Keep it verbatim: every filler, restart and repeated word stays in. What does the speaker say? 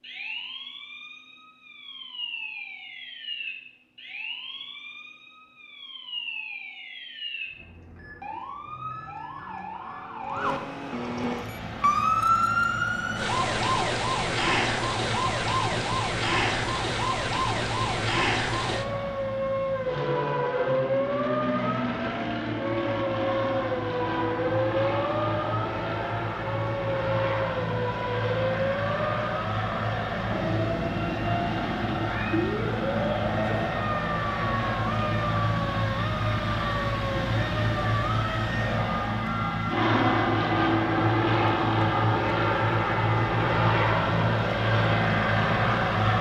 (no speech)